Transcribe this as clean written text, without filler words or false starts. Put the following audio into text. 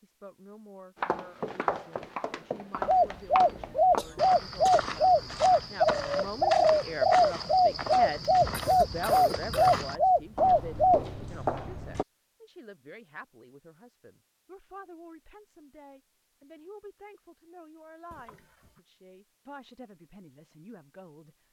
He spoke no more to her of Leadership, and she mindful of the occasion Now, for the moment that the Arab put up his big head, the belly, whatever it was, seemed to have been, princess. And she lived very happily with her husband. Your father will repent some day, and then he will be thankful to know you are alive, said she. If I should ever be penniless and you have gold,